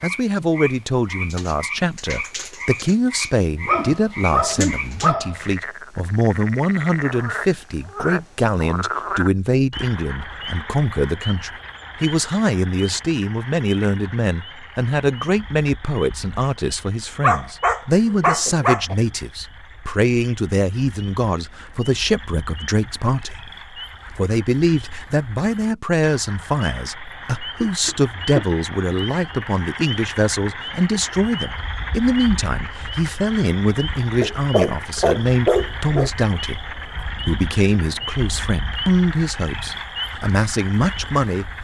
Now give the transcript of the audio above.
As we have already told you in the last chapter, the King of Spain did at last send a mighty fleet of more than 150 great galleons to invade England and conquer the country. He was high in the esteem of many learned men and had a great many poets and artists for his friends. They were the savage natives, praying to their heathen gods for the shipwreck of Drake's party. For they believed that by their prayers and fires, a host of devils would alight upon the English vessels and destroy them. In the meantime, he fell in with an English army officer named Thomas Doughty, who became his close friend and his hopes, amassing much money